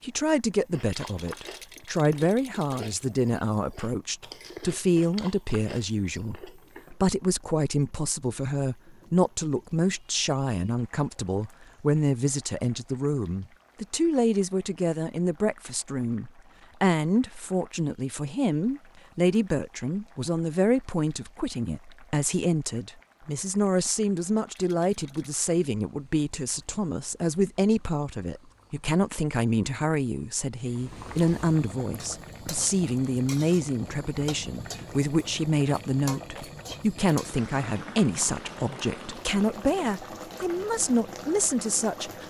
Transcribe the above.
He tried to get the better of it, tried very hard as the dinner hour approached, to feel and appear as usual. But it was quite impossible for her not to look most shy and uncomfortable when their visitor entered the room. The two ladies were together in the breakfast room, and, fortunately for him, Lady Bertram was on the very point of quitting it as he entered. Mrs. Norris seemed as much delighted with the saving it would be to Sir Thomas as with any part of it. "You cannot think I mean to hurry you," said he, in an under voice, perceiving the amazing trepidation with which she made up the note. "You cannot think I have any such object." "Cannot bear. I must not listen to such